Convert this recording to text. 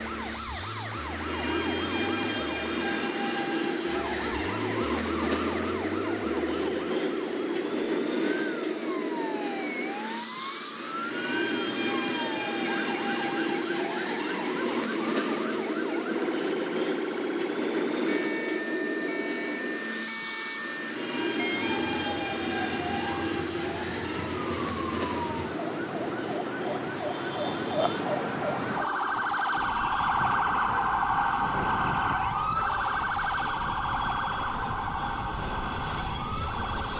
(no speech)